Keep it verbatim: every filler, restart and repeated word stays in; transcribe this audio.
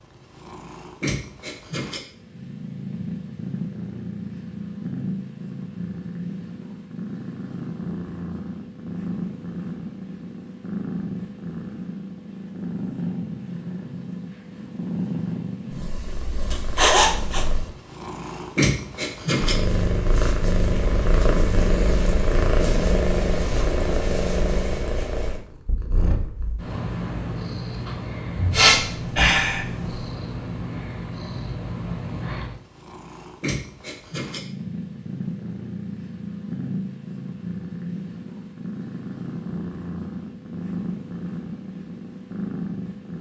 (no speech)